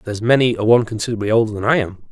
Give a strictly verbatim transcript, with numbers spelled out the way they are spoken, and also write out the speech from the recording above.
There's many a one considerably older than I am,